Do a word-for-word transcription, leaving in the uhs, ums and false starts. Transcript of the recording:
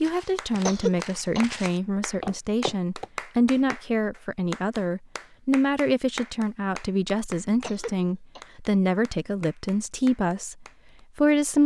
You have determined to make a certain train from a certain station, and do not care for any other, no matter if it should turn out to be just as interesting. Then never take a Lipton's tea bus, for it is